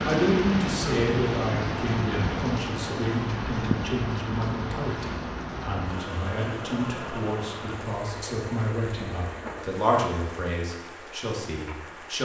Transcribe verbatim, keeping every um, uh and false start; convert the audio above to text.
I don't mean to say that I feel a conscious or independent change in my mentality and my attitude towards the tasks of my writing life. The larger the phrase, she'll see,